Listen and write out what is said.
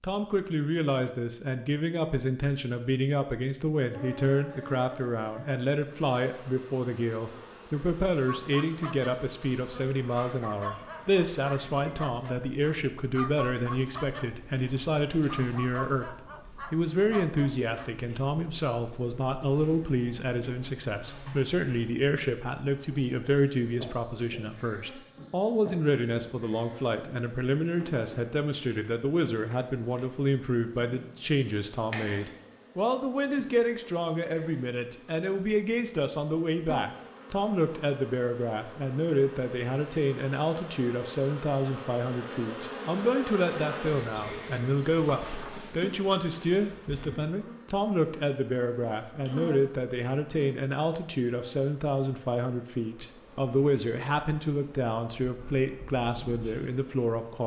Tom quickly realized this, and giving up his intention of beating up against the wind, he turned the craft around and let it fly before the gale, the propellers aiding to get up a speed of 70 miles an hour. This satisfied Tom that the airship could do better than he expected, and he decided to return nearer Earth. He was very enthusiastic, and Tom himself was not a little pleased at his own success, but certainly the airship had looked to be a very dubious proposition at first. All was in readiness for the long flight, and a preliminary test had demonstrated that the Whizzer had been wonderfully improved by the changes Tom made. "Well, the wind is getting stronger every minute, and it will be against us on the way back." Tom looked at the barograph and noted that they had attained an altitude of 7,500 feet. "I'm going to let that fill now, and we'll go up. Don't you want to steer, Mr. Fenwick?" Tom looked at the barograph and noted that they had attained an altitude of 7,500 feet. Of the Whizzer happened to look down through a plate glass window in the floor of car.